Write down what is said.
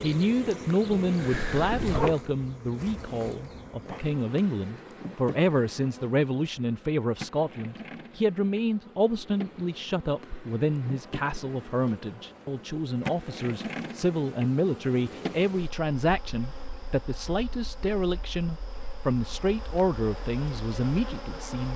He knew that noblemen would gladly welcome the recall of the King of England, for ever since the revolution in favour of Scotland he had remained obstinately shut up within his castle of Hermitage, all chosen officers, civil and military, every transaction, that the slightest dereliction from the straight order of things was immediately seen